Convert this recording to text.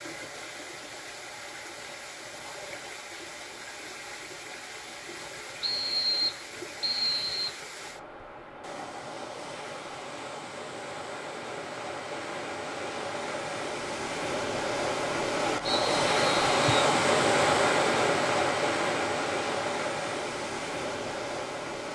(no speech)